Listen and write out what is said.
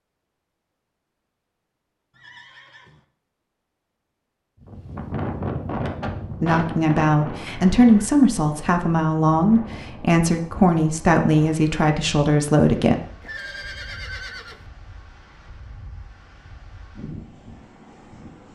knocking about and turning somersaults 1/2 mile long, answered Corny stoutly as he tried to shoulder his load again.